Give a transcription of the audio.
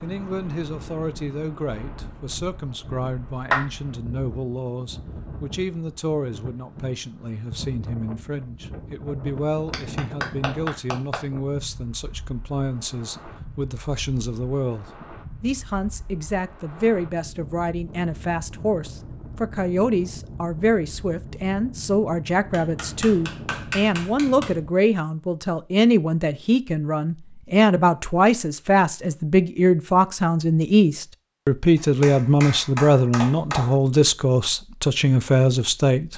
In England his authority, though great, was circumscribed by ancient and noble laws, which even the Tories would not patiently have seen him infringe. It would be well if he had been guilty of nothing worse than such compliances with the fashions of the world. These hunts exact the very best of riding and a fast horse, for coyotes are very swift, and so are jackrabbits too, and one look at a greyhound will tell anyone that he can run, and about twice as fast as the big-eared foxhounds in the East. Repeatedly admonished the brethren not to hold discourse touching affairs of state.